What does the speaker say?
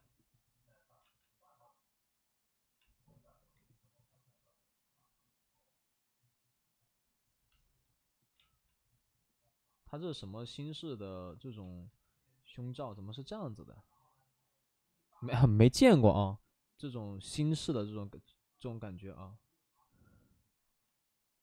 他这是什么新式的这种胸罩？怎么是这样子的？没见过啊，这种新式的这种感觉啊。